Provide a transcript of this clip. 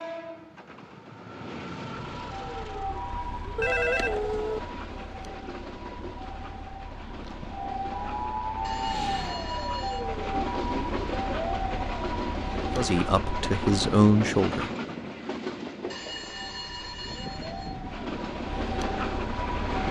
Fuzzy up to his own shoulder.